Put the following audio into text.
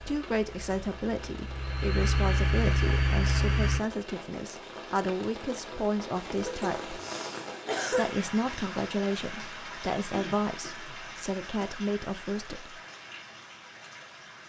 too great excitability, irresponsibility, and supersensitiveness are the weakest points of this type. "That is not congratulation, that is advice," said a cat made of worsted.